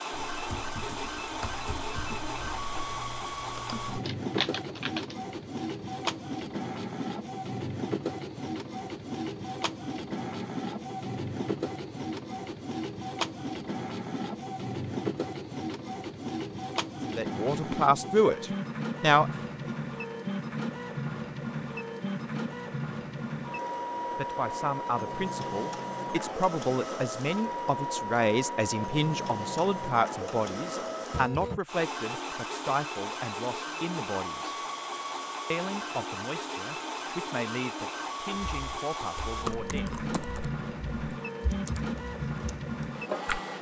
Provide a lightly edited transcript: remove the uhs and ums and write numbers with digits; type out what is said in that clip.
Let water pass through it. Now, but by some other principle, it's probable that as many of its rays as impinge on the solid parts of bodies are not reflected but stifled and lost in the bodies. Feeling of the moisture, which may leave the tinging corpuscles more dense.